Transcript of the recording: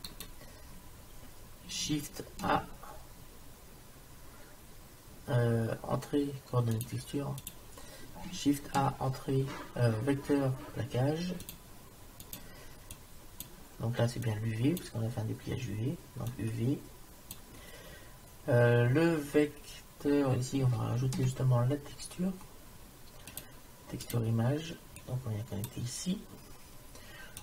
Shift A, entrée, coordonnées texture, Shift A, entrée, vecteur, plaquage. Donc là c'est bien l'UV, parce qu'on a fait un dépliage UV, donc UV. Le vecteur, ici on va rajouter justement la texture, texture image, donc on vient connecter ici.